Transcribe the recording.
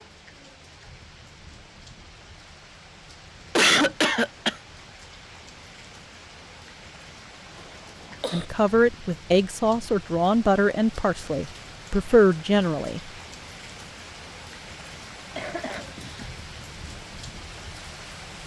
And cover it with egg sauce or drawn butter and parsley, preferred generally.